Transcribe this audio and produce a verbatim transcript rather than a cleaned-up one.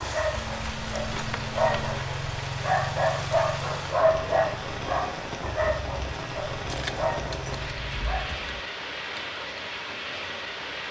(no speech)